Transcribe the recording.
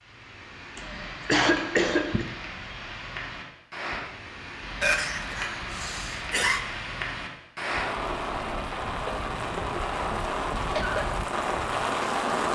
(no speech)